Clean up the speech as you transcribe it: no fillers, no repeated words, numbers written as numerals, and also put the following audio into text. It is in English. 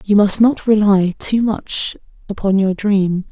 You must not rely too much upon your dream.